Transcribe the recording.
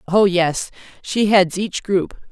Oh yes, she heads each group,